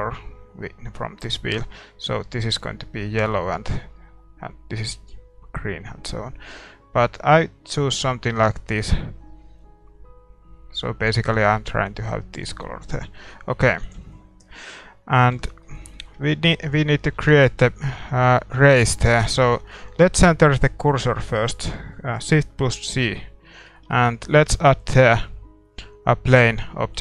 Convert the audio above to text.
from this wheel. So this is going to be yellow and this is green and so on. But I choose something like this. So basically I'm trying to have this color there. Okay. And we need to create the race there. So let's center the cursor first. Shift plus C. And let's add a plane object.